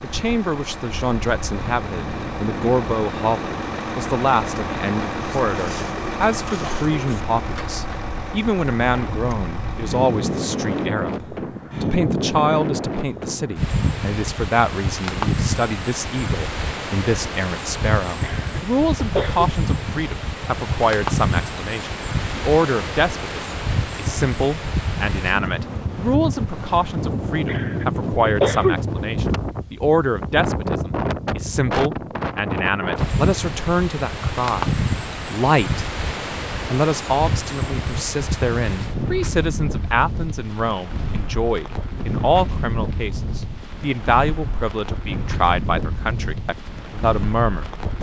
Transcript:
The chamber which the Jondrettes inhabited in the Gorbeau hovel was the last at the end of the corridor. As for the Parisian populace, even when a man grown, he is always the street Arab. To paint the child is to paint the city, and it is for that reason that we have studied this eagle in this errant sparrow. The rules and precautions of freedom have required some explanation. The order of despotism is simple and inanimate. The rules and precautions of freedom have required some explanation. The order of despotism is simple and inanimate. Let us return to that cry, light, and let us obstinately persist therein. The free citizens of Athens and Rome enjoyed, in all criminal cases, the invaluable privilege of being tried by their country, without a murmur